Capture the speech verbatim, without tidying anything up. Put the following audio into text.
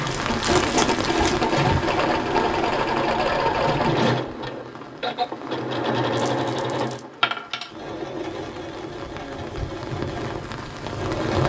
(no speech)